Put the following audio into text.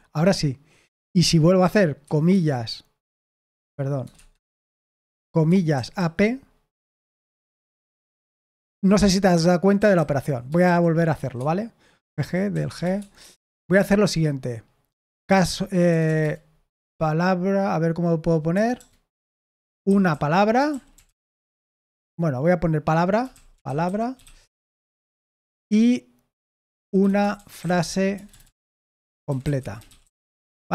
Ahora sí. Y si vuelvo a hacer comillas, comillas AP, no sé si te has dado cuenta de la operación. Voy a volver a hacerlo, ¿vale? PG del G. Voy a hacer lo siguiente. Caso, palabra, a ver cómo lo puedo poner. Una palabra. Bueno, voy a poner palabra. Y una frase completa.